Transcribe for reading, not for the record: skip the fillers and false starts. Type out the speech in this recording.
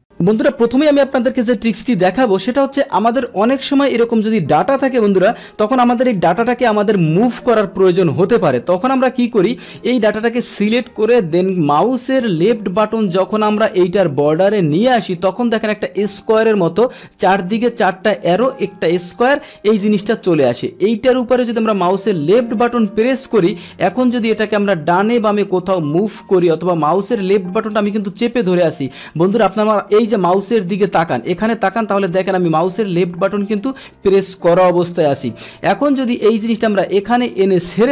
বন্ধুরা প্রথমেই আমি আপনাদেরকে যে ট্রিক্সটি দেখাবো সেটা হচ্ছে আমাদের অনেক সময় এরকম যদি ডাটা থাকে বন্ধুরা, তখন আমাদের এই ডাটাটাকে আমাদের মুভ করার প্রয়োজন হতে পারে। তখন আমরা কি করি, এই ডাটাটাকে সিলেক্ট করে দেন মাউসের লেফট বাটন যখন আমরা এইটার বর্ডারে নিয়ে আসি, তখন দেখেন একটা স্কোয়ারের মতো চারদিকে 4টা অ্যারো, একটা স্কোয়ার, এই জিনিসটা চলে আসে। এইটার উপরে যদি আমরা মাউসের লেফট বাটন প্রেস করি, এখন যদি এটাকে আমরা ডানে বামে কোথাও মুভ করি অথবা মাউসের লেফট বাটনটা আমি কিন্তু চেপে ধরে আসি বন্ধুরা, আপনারা এই যে মাউসের দিকে তাকান, এখানে তাকান, তাহলে দেখেন আমি মাউসের লেফট বাটন কিন্তু প্রেস করা অবস্থায় আছি। এখন যদি এই জিনিসটা আমরা এখানে এনে ছেড়ে